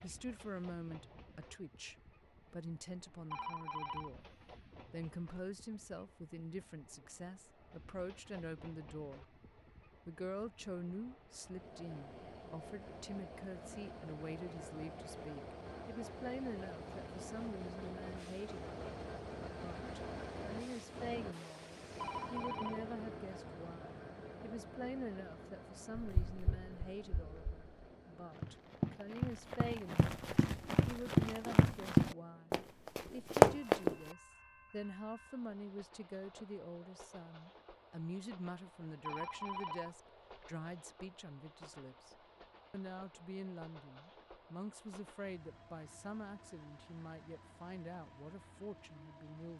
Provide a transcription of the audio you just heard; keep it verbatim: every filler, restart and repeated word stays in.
He stood for a moment, a twitch, but intent upon the corridor door, then composed himself with indifferent success, approached and opened the door. The girl, Cho Nu, slipped in, offered a timid curtsy, and awaited his leave to speak. It was plain enough that for some reason the man hated her. But when he was Feigenwald, he would never have guessed why. It was plain enough that for some reason the man hated Oliver. But, cunning as Feigenwald, he would never have guessed why. If he did do this, then half the money was to go to the oldest son. A muted mutter from the direction of the desk dried speech on Victor's lips. Now to be in London. Monks was afraid that by some accident he might yet find out what a fortune had been willed